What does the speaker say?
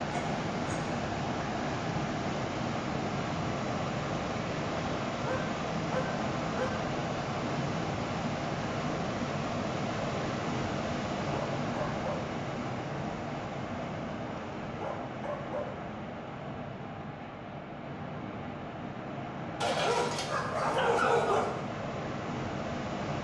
(no speech)